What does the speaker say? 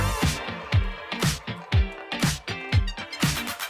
(no speech)